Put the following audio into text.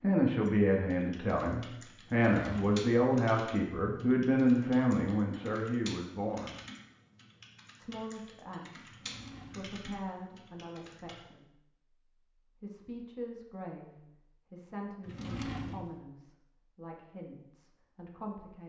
Hannah shall be at hand to tell him. Hannah was the old housekeeper who had been in the family when Sir Hugh was born. Smallest acts were prepared and unexpected. His speeches grave, his sentences ominous, like hints, and complicated